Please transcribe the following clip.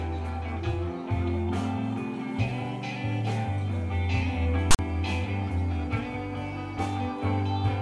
(no speech)